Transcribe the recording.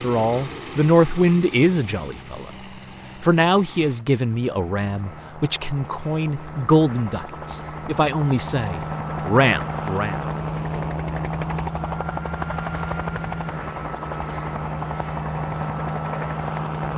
After all, the North Wind is a jolly fellow, for now he has given me a ram which can coin golden ducats if I only say, "Ram, ram."